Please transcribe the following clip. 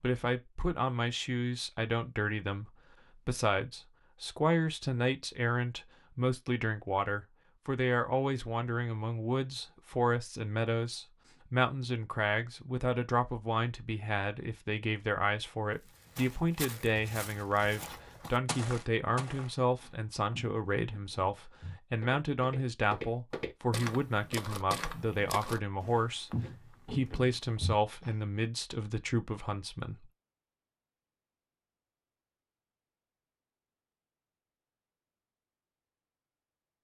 but if I put on my shoes, I don't dirty them. Besides, squires to knights errant mostly drink water, for they are always wandering among woods, forests, and meadows, mountains and crags, without a drop of wine to be had if they gave their eyes for it. The appointed day having arrived, Don Quixote armed himself, and Sancho arrayed himself, and mounted on his Dapple, for he would not give him up, though they offered him a horse. He placed himself in the midst of the troop of huntsmen.